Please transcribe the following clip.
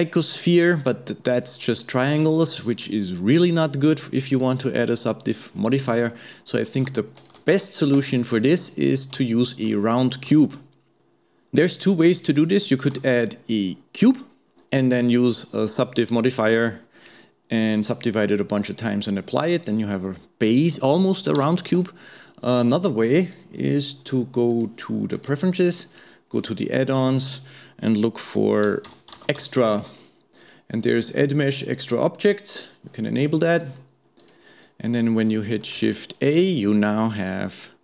icosphere, but that's just triangles, which is really not good if you want to add a subdiv modifier. So I think the best solution for this is to use a round cube. There's two ways to do this. You could add a cube and then use a subdiv modifier and subdivide it a bunch of times and apply it. Then you have a base, almost a round cube. Another way is to go to the preferences, go to the add-ons and look for extra. And there's add mesh extra objects. You can enable that. And then when you hit Shift A, you now have